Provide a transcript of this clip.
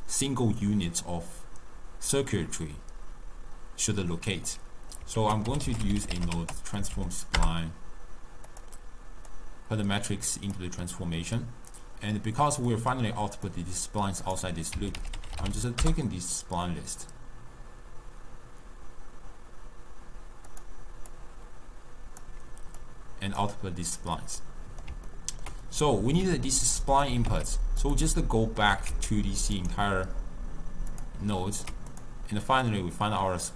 single unit of circuitry should locate. So I'm going to use a node transform spline, put the matrix into the transformation, and because we're finally output these splines outside this loop, I'm just taking this spline list. And output these splines. So we need these spline inputs. So just go back to this entire nodes, and finally we find our